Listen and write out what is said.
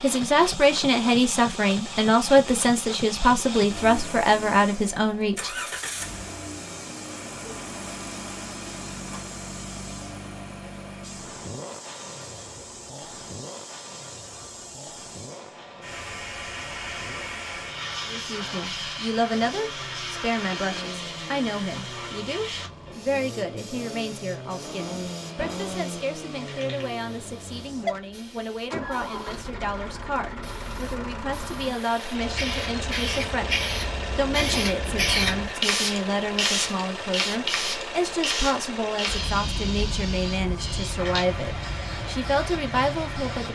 His exasperation at Hetty's suffering, and also at the sense that she was possibly thrust forever out of his own reach. You love another? Spare my blushes. I know him. You do? Very good. If he remains here, I'll skin him. Breakfast had scarcely been cleared away on the succeeding morning when a waiter brought in Mr. Dowler's card, with a request to be allowed permission to introduce a friend. Don't mention it, said Sam, taking a letter with a small enclosure. It's just possible as exhausted nature may manage to survive it. She felt a revival of hope at the